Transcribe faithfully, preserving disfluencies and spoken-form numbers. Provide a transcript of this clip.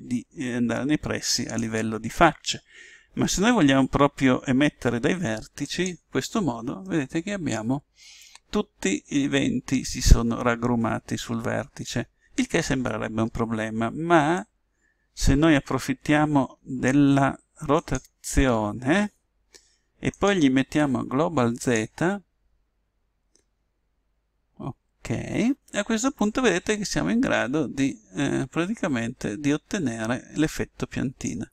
di andare nei pressi a livello di facce. Ma se noi vogliamo proprio emettere dai vertici, in questo modo, vedete che abbiamo tutti i venti si sono raggrumati sul vertice, il che sembrerebbe un problema, ma se noi approfittiamo della rotazione e poi gli mettiamo Global Z, ok, a questo punto vedete che siamo in grado di eh, praticamente di ottenere l'effetto piantina.